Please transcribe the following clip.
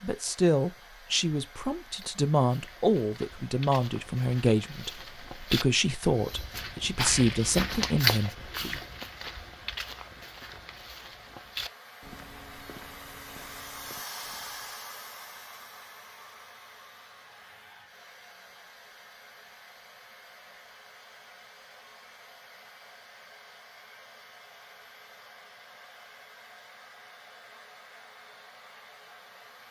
But still, she was prompted to demand all that we demanded from her engagement, because she thought that she perceived a something in him which...